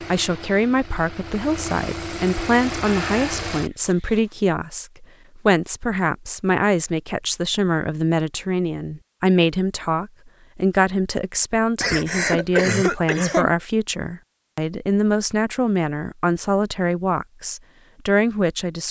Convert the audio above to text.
I shall carry my park up the hillside, and plant on the highest point some pretty kiosk, whence, perhaps, my eyes may catch the shimmer of the Mediterranean." I made him talk, and got him to expound to me his ideas and plans for our future, in the most natural manner, on solitary walks, during which I described